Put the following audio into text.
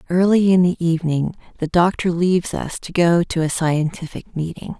Early in the evening, the doctor leaves us to go to a scientific meeting.